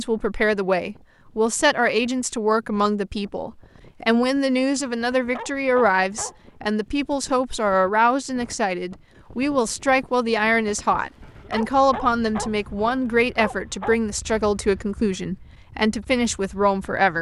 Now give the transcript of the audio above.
will prepare the way. We'll set our agents to work among the people. And when the news of another victory arrives, and the people's hopes are aroused and excited, we will strike while the iron is hot, and call upon them to make one great effort to bring the struggle to a conclusion, and to finish with Rome forever.